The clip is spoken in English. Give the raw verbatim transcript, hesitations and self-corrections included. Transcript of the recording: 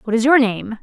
What is your name?